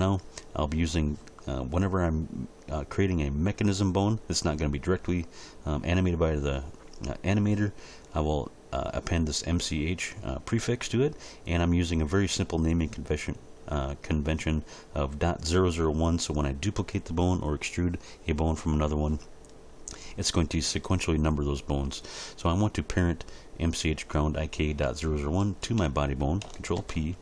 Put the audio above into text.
Now I'll be using, whenever I'm creating a mechanism bone that's not going to be directly animated by the animator, I will append this MCH prefix to it, and I'm using a very simple naming convention of .001, so when I duplicate the bone or extrude a bone from another one, it's going to sequentially number those bones. So I want to parent MCH ground IK.001 to my body bone, Control P,